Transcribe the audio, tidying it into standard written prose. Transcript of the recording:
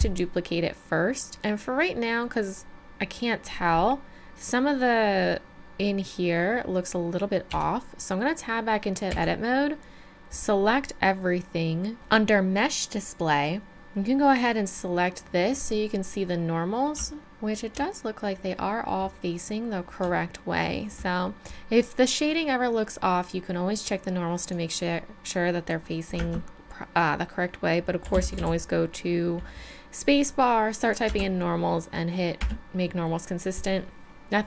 to duplicate it first. And for right now, because I can't tell, some of the in here looks a little bit off. So I'm going to tab back into edit mode, select everything. Under mesh display, you can go ahead and select this so you can see the normals, which it does look like they are all facing the correct way. So if the shading ever looks off, you can always check the normals to make sure that they're facing the correct way. But of course, you can always go to spacebar, start typing in normals, and hit make normals consistent.